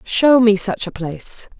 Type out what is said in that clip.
Show me such a place.